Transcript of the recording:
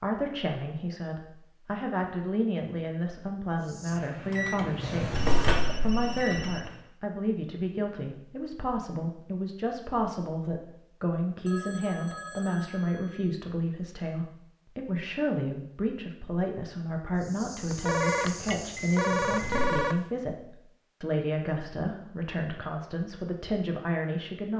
Arthur Channing, he said, I have acted leniently in this unpleasant matter for your father's sake, but from my very heart I believe you to be guilty. It was just possible that, going keys in hand, the master might refuse to believe his tale. It was surely a breach of politeness on our part not to attend Mr. Ketch in his impromptu evening visit. Lady Augusta, returned Constance, with a tinge of irony she could not